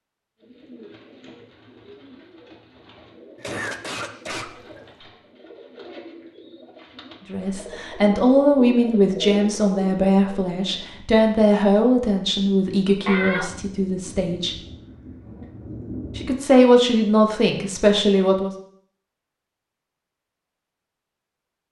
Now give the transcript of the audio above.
And all the women with gems on their bare flesh turned their whole attention with eager curiosity to the stage. She could say what she did not think, especially what was